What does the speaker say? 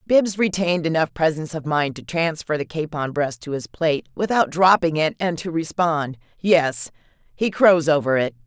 Bibbs retained enough presence of mind to transfer the capon breast to his plate without dropping it and to respond, "Yes, he crows over it."